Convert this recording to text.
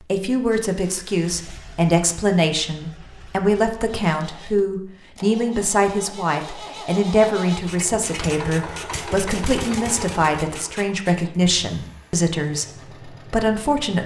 A few words of excuse and explanation, and we left the Count, who, kneeling beside his wife and endeavoring to resuscitate her, was completely mystified at the strange recognition of visitors. But unfortunately,